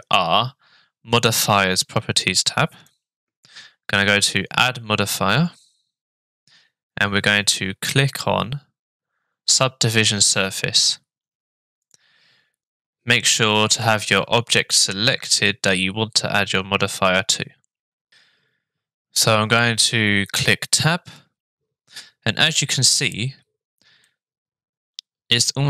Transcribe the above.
our Modifiers Properties tab. Going to go to Add Modifier, and we're going to click on Subdivision Surface. Make sure to have your object selected that you want to add your modifier to. So I'm going to click Tab, and as you can see, it's almost